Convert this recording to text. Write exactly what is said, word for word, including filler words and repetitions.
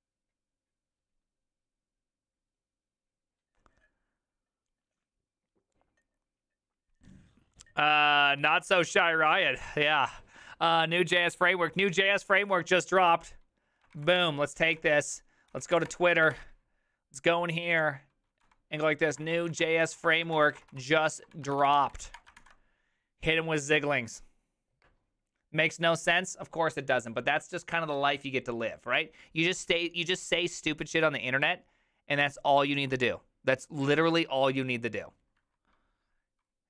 Uh, not so shy Riot. Yeah. Uh, new J S framework. New J S framework just dropped. Boom. Let's take this. Let's go to Twitter. Let's go in here and go like this. New J S framework just dropped. Hit him with Zigglings. Makes no sense. Of course it doesn't. But that's just kind of the life you get to live, right? You just stay. You just say stupid shit on the internet, and that's all you need to do. That's literally all you need to do.